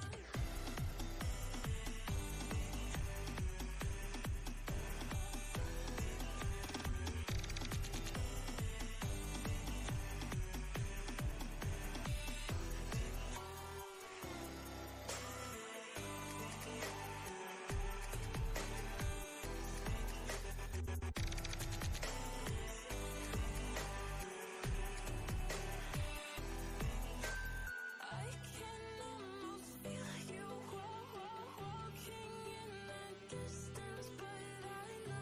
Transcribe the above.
(no speech)